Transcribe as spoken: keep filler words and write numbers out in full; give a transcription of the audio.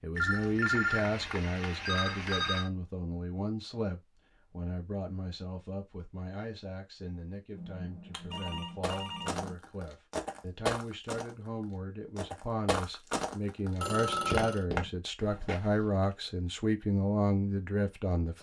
It was no easy task, and I was glad to get down with only one slip when I brought myself up with my ice axe in the nick of time to prevent a fall over a cliff. The time we started homeward, it was upon us, making a harsh chatter as it struck the high rocks and sweeping along the drift on the